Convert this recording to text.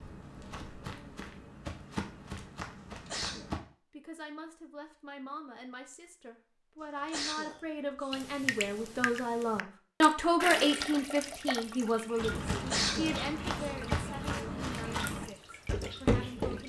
Because I must have left my mama and my sister. But I am not afraid of going anywhere with those I love. In October 1815, he was released. He had entered there in 1796 for having broken